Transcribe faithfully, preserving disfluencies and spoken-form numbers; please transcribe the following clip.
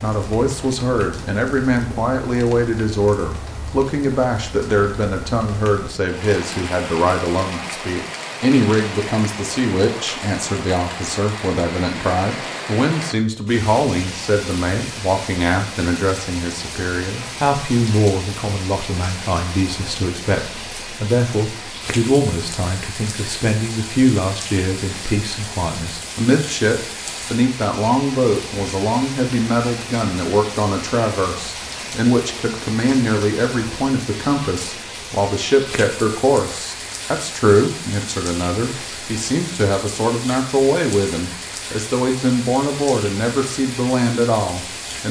Not a voice was heard, and every man quietly awaited his order, looking abashed that there had been a tongue heard save his who had the right alone to speak. "Any rig becomes the Sea Witch," answered the officer with evident pride. "The wind seems to be hauling," said the mate, walking aft and addressing his superior. "How few more of the common lot of mankind leaves us to expect, and therefore it is almost time to think of spending the few last years in peace and quietness." Amidship, beneath that long boat, was a long heavy metalled gun that worked on a traverse, and which could command nearly every point of the compass, while the ship kept her course. "That's true," answered another. "He seems to have a sort of natural way with him, as though he'd been born aboard and never seen the land at all, and